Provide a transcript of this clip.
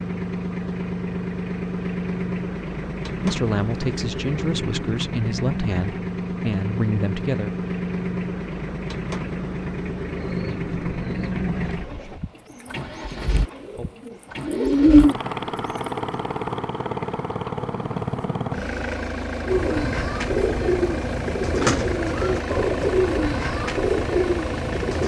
Mr. Lamel takes his gingerous whiskers in his left hand and wringing them together.